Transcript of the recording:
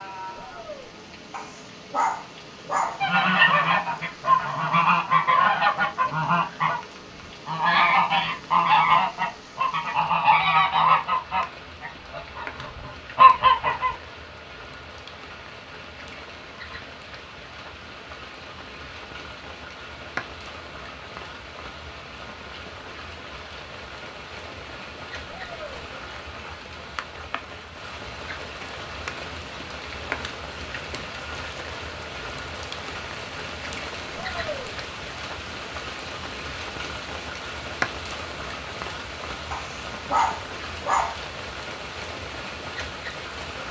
(no speech)